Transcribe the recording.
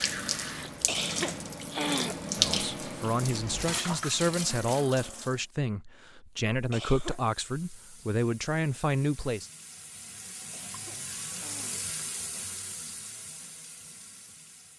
For on his instructions, the servants had all left first thing, Janet and the cook to Oxford, where they would try and find new places.